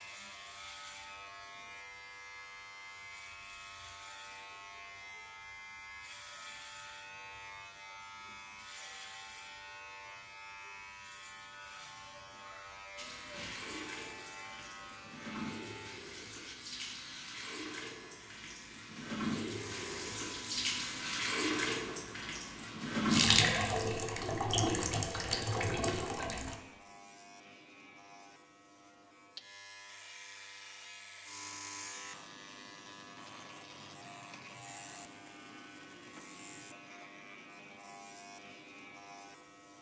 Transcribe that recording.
(no speech)